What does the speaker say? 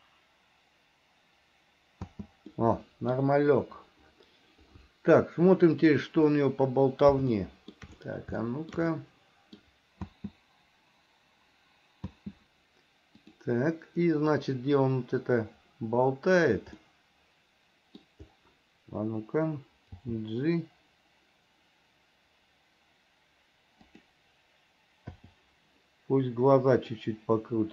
О, нормалек. Так, смотрим теперь, что у него по болтовне. Так, а ну-ка. Так, и значит, где он вот это болтает? А ну-ка, G. Пусть глаза чуть-чуть покрутят.